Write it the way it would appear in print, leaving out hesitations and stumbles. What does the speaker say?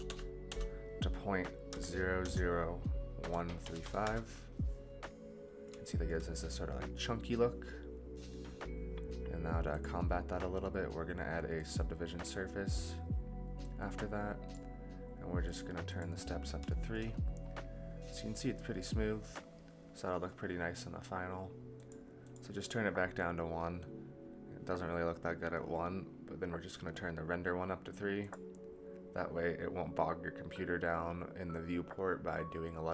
to 0.00135. You can see that gives us a sort of like chunky look. And now to combat that a little bit, we're gonna add a subdivision surface after that. And we're just gonna turn the steps up to 3. So you can see it's pretty smooth. So that'll look pretty nice in the final. So just turn it back down to 1. It doesn't really look that good at 1, but then we're just gonna turn the render one up to 3. That way it won't bog your computer down in the viewport by doing a lot